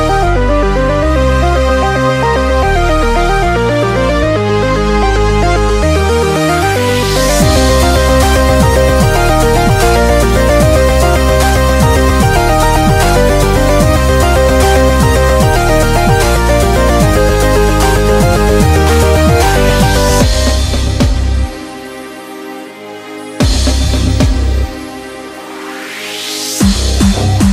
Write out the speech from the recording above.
(no speech)